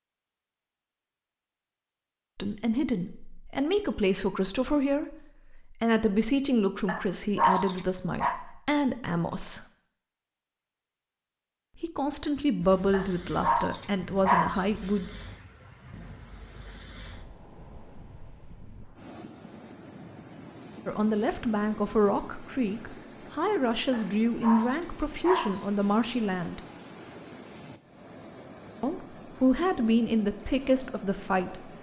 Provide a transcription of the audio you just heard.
And hidden, and make a place for Christopher here. And at a beseeching look from Chris, he added with a smile, and Amos. He constantly bubbled with laughter and was in a high good. On the left bank of a rock creek, high rushes grew in rank profusion on the marshy land. Who had been in the thickest of the fight